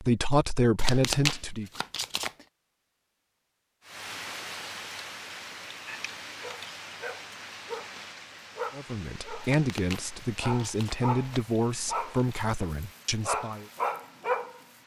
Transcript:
They taught their penitent to government and against the king's intended divorce from Catherine, which inspired